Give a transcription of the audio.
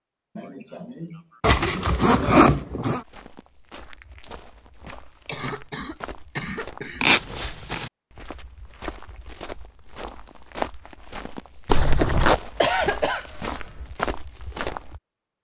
(no speech)